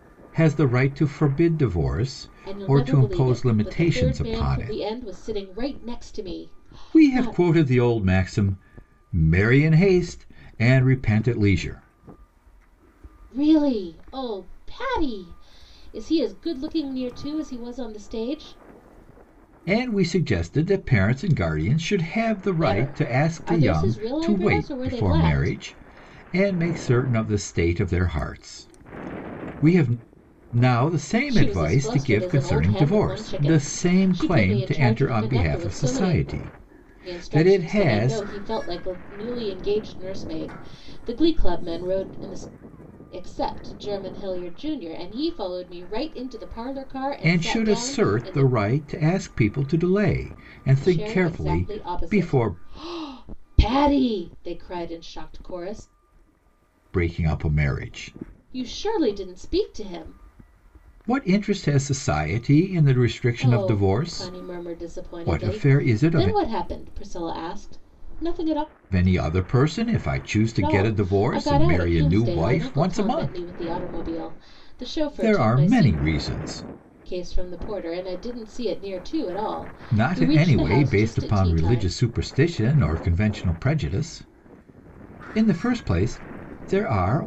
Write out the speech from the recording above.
has the right to forbid divorce or to impose limitations upon it. The end was sitting right next to me. We have quoted the old maxim, "Marry in haste and repent at leisure." Really? Oh, Patty! Is he as good-looking near to as he was on the stage? And we suggested that parents and guardians should have the right to ask the young to wait before marriage and make certain of the state of their hearts. We have now the same advice to give concerning divorce, the same claim to enter on behalf of society. That it has. He felt like a newly engaged nursemaid. The Glee Club men rode in the except German Hilliard Jr., and he followed me right into the parlor car and should assert the right to ask people to delay and think carefully before. Patty! They cried in shocked chorus. Breaking up a marriage. You surely didn't speak to him. What interest has society in the restriction of divorce? Connie murmured disappointedly. What affair is it of Then what happened? Priscilla asked. Nothing at all. Any other person, if I choose to get a divorce and marry a new wife once a month. There are many reasons. Case from the porter, and I didn't see it near to at all. Not in any way based upon religious superstition or conventional prejudice. In the first place, there are